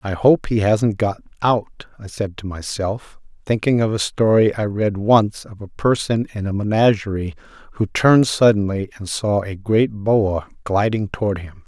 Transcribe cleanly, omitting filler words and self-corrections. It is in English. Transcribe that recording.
I hope he hasn't got out, I said to myself, thinking of a story I read once of a person in a menagerie who turned suddenly and saw a great boa gliding toward him.